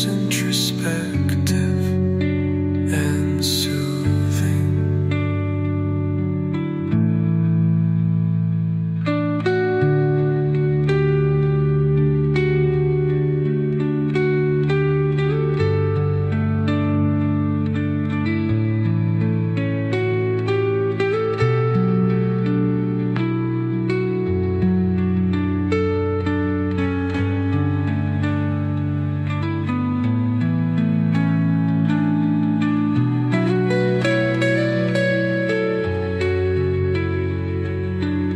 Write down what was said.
introspective and soothing.